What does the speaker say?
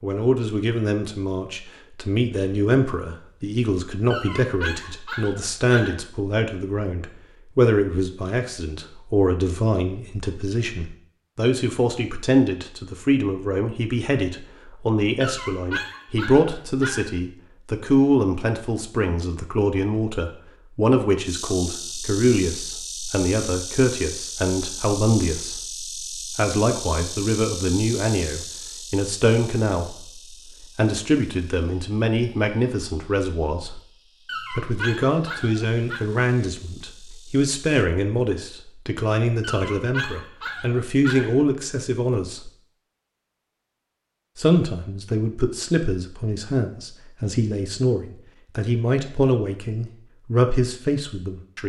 When orders were given them to march to meet their new emperor, the eagles could not be decorated, nor the standards pulled out of the ground, whether it was by accident or a divine interposition. Those who falsely pretended to the freedom of Rome he beheaded. On the Esquiline he brought to the city the cool and plentiful springs of the Claudian water, one of which is called Caeruleus, and the other Curtius and Albundius, as likewise the river of the new Anio, in a stone canal, and distributed them into many magnificent reservoirs. But with regard to his own aggrandizement, he was sparing and modest, declining the title of emperor, and refusing all excessive honours. Sometimes they would put slippers upon his hands as he lay snoring, that he might upon awaking rub his face with them.